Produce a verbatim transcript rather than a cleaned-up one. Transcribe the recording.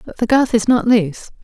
But the girth is not loose.